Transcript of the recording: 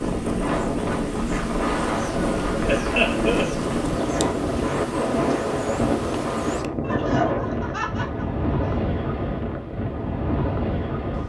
(no speech)